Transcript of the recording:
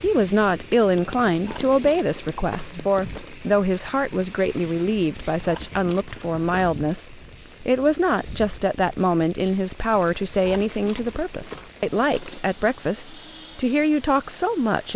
He was not ill-inclined to obey this request, for, though his heart was greatly relieved by such unlooked-for mildness, it was not just at that moment in his power to say anything to the purpose. "I'd like, at breakfast, to hear you talk so much